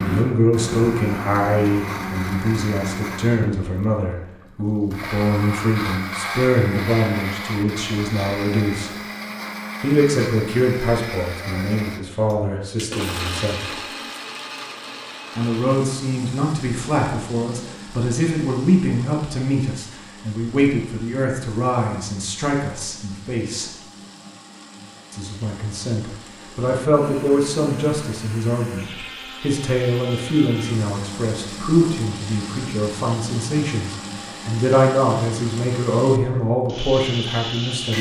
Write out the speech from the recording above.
The young girl spoke in high and enthusiastic terms of her mother, who, poor and frequent, spurned the bondage to which she was now reduced. Felix had procured passports in the name of his father, sister, and himself. And the road seemed not to be flat before us, but as if it were leaping up to meet us, and we waited for the earth to rise and strike us in the face. This was my consent, but I felt that there was some justice in his argument. His tale and the feelings he now expressed proved him to be a creature of fine sensations, and did I not, as his maker, owe him all the portion of happiness that